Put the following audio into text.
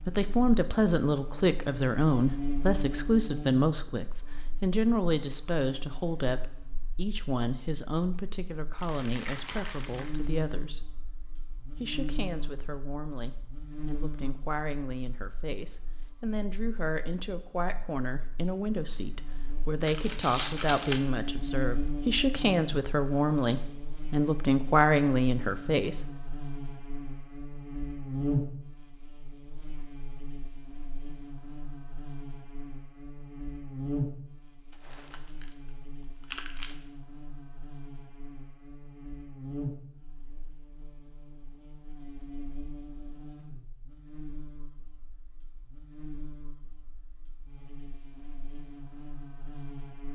But they formed a pleasant little clique of their own, less exclusive than most cliques, and generally disposed to hold up each one his own particular colony as preferable to the others. He shook hands with her warmly, and looked inquiringly in her face, and then drew her into a quiet corner in a window seat, where they could talk without being much observed. He shook hands with her warmly, and looked inquiringly in her face.